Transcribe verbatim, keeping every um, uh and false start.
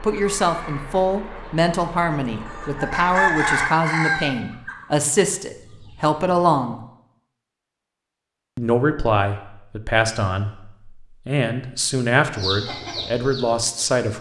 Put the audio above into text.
Put yourself in full mental harmony with the power which is causing the pain. Assist it. Help it along. No reply, but passed on, and soon afterward, Edward lost sight of her.